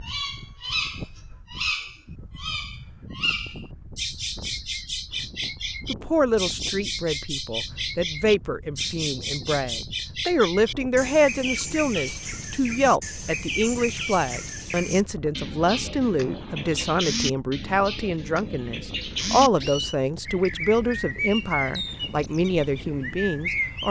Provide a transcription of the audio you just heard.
The poor little street-bred people that vapor and fume and brag. They are lifting their heads in the stillness to yelp at the English flag. On incidents of lust and loot, of dishonesty and brutality and drunkenness, all of those things to which builders of empire, like many other human beings, are